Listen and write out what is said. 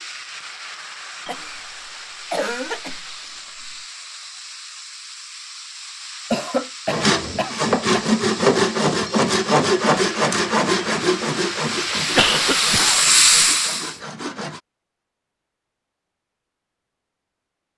(no speech)